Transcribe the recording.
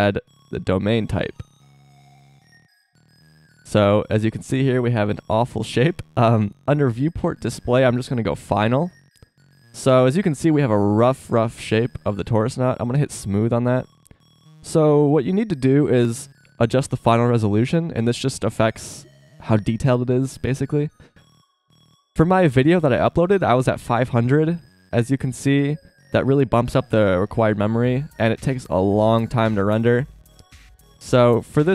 add the domain type. So as you can see here, we have an awful shape. Under viewport display, I'm just going to go final. So as you can see, we have a rough shape of the torus knot. I'm going to hit smooth on that. So what you need to do is adjust the final resolution, and this just affects how detailed it is, basically. For my video that I uploaded, I was at 500. As you can see, that really bumps up the required memory, and it takes a long time to render. So for this